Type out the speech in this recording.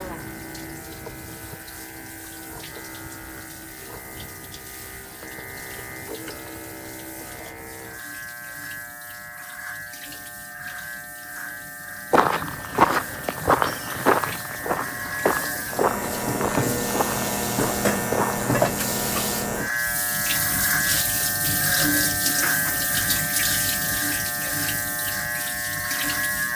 (no speech)